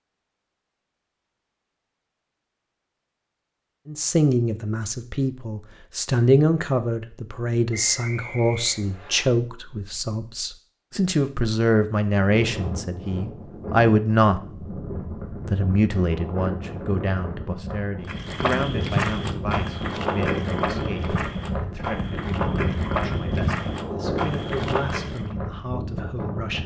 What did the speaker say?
and singing of the mass of people, standing uncovered, the paraders sang hoarsely, choked with sobs. "Since you have preserved my narration," said he, "I would not that a mutilated one should go down to posterity, surrounded by young devices which made no escape, and threatened every moment to crush my vessel." This fearful blasphemy in the heart of whole Russia